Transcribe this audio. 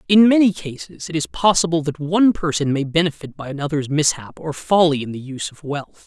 In many cases, it is possible that one person may benefit by another's mishap or folly in the use of wealth.